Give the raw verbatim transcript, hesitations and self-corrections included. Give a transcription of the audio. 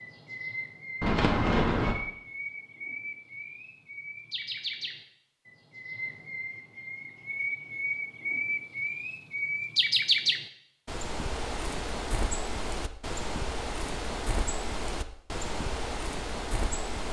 (no speech)